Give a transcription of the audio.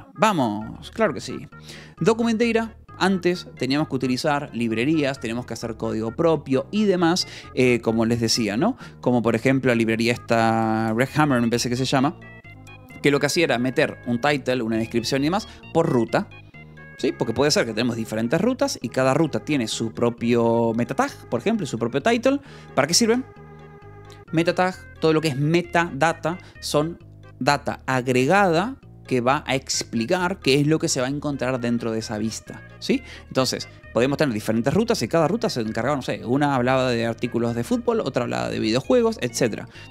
Vamos, claro que sí. Documenteira. Antes teníamos que utilizar librerías, teníamos que hacer código propio y demás, como les decía, ¿no? Como por ejemplo la librería esta Redhammer, me parece que se llama, que lo que hacía era meter un title, una descripción y demás por ruta. ¿Sí? Porque puede ser que tenemos diferentes rutas y cada ruta tiene su propio meta tag, por ejemplo, y su propio title. ¿Para qué sirven? Meta tag, todo lo que es metadata, son data agregada que va a explicar qué es lo que se va a encontrar dentro de esa vista, ¿sí? Entonces, podemos tener diferentes rutas y cada ruta se encargaba, no sé, una hablaba de artículos de fútbol, otra hablaba de videojuegos, etc.